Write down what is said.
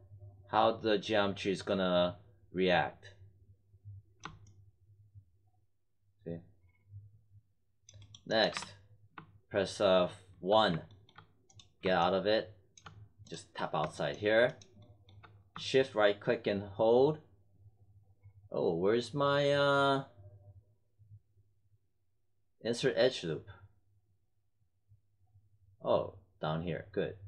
how the geometry is gonna react. See? Next, press 1, get out of it, just tap outside here, shift right click and hold. Oh, where's my insert edge loop? Oh, down here, good.